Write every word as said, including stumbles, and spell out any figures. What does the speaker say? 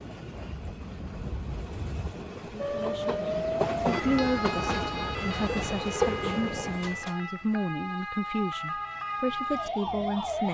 He flew over the city and had the satisfaction of seeing signs of mourning and confusion. Bridge of the table and Smith